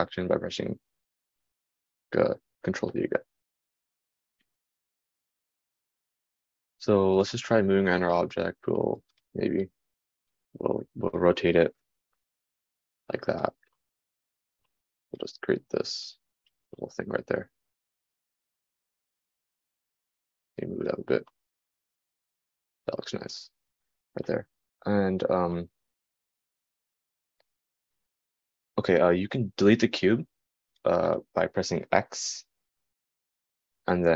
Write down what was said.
action by pressing Control V again. So let's just try moving around our object. We'll rotate it like that. We'll just create this little thing right there. Maybe move it up a bit. That looks nice right there. And okay, you can delete the cube by pressing X and then